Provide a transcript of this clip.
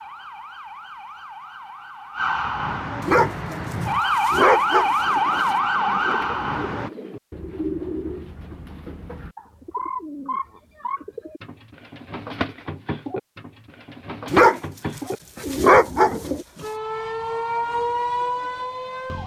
(no speech)